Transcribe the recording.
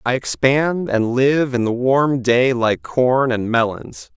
I expand and live in the warm day like corn and melons.